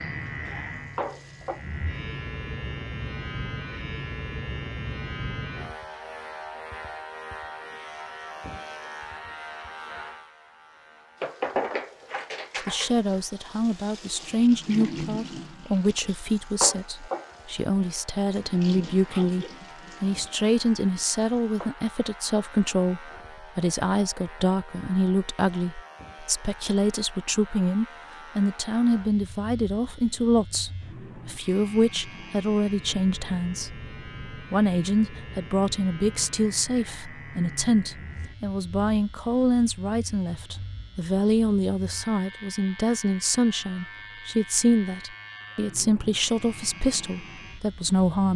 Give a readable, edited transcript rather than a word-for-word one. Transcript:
The shadows that hung about the strange new path on which her feet were set. She only stared at him rebukingly, and he straightened in his saddle with an effort at self-control, but his eyes got darker and he looked ugly. Speculators were trooping in, and the town had been divided off into lots, a few of which had already changed hands. One agent had brought in a big steel safe and a tent, and was buying coal lands right and left. The valley on the other side was in dazzling sunshine. She had seen that. He had simply shot off his pistol. That was no harm.